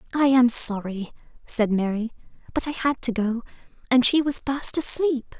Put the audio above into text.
"I am sorry," said Mary, "but I had to go, and she was fast asleep."